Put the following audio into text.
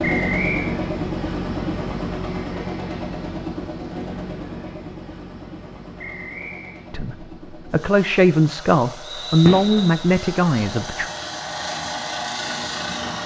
A close-shaven skull and long magnetic eyes of the